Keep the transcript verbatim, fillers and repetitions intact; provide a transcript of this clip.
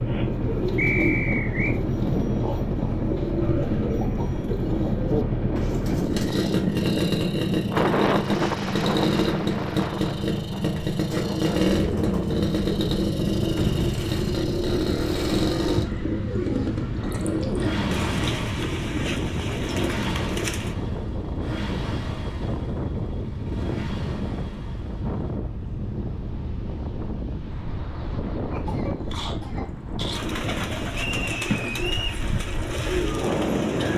(no speech)